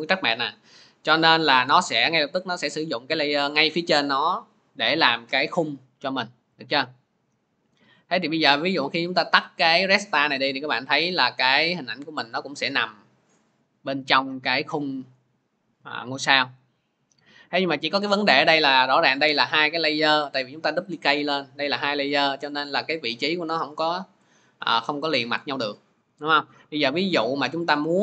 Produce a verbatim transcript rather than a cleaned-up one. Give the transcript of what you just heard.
nguyên tắc mẹ nè. Cho nên là nó sẽ ngay lập tức nó sẽ sử dụng cái layer ngay phía trên nó để làm cái khung cho mình, được chưa? Thế thì bây giờ ví dụ khi chúng ta tắt cái resta này đi thì các bạn thấy là cái hình ảnh của mình nó cũng sẽ nằm bên trong cái khung à, ngôi sao. Thế nhưng mà chỉ có cái vấn đề ở đây là rõ ràng đây là hai cái layer, tại vì chúng ta duplicate lên, đây là hai layer cho nên là cái vị trí của nó không có à, không có liền mạch nhau được, đúng không? Bây giờ ví dụ mà chúng ta muốn